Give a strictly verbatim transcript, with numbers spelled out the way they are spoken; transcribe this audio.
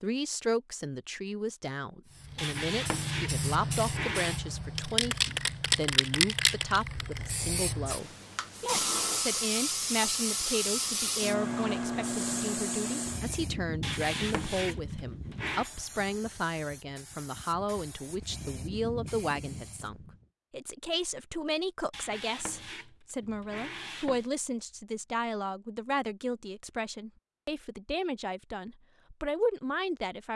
Three strokes and the tree was down. In a minute, he had lopped off the branches for twenty feet, then removed the top with a single blow. "Yes," said Anne, mashing the potatoes with the air of one expected to do her duty. As he turned, dragging the pole with him, up sprang the fire again from the hollow into which the wheel of the wagon had sunk. "It's a case of too many cooks, I guess," said Marilla, who had listened to this dialogue with a rather guilty expression. "Pay for the damage I've done, but I wouldn't mind that if I